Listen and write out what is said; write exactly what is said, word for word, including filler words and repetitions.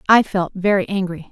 I felt very angry.